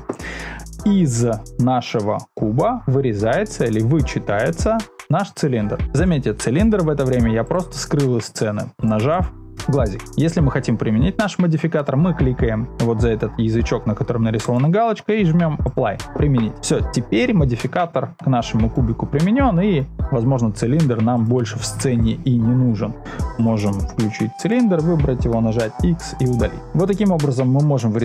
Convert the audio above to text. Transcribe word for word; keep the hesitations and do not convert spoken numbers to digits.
Из нашего куба вырезается или вычитается наш цилиндр. Заметьте, цилиндр в это время я просто скрыл из сцены, нажав глазик. Если мы хотим применить наш модификатор, мы кликаем вот за этот язычок, на котором нарисована галочка, и жмем Apply, применить. Все, теперь модификатор к нашему кубику применен, и, возможно, цилиндр нам больше в сцене и не нужен. Можем включить цилиндр, выбрать его, нажать X и удалить. Вот таким образом мы можем вырезать